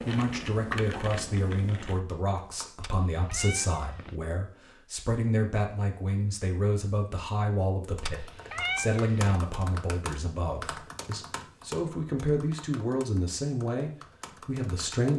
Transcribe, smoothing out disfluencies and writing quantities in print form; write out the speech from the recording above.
He marched directly across the arena toward the rocks upon the opposite side, where, spreading their bat-like wings, they rose above the high wall of the pit, settling down upon the boulders above. So if we compare these two worlds in the same way, we have the strange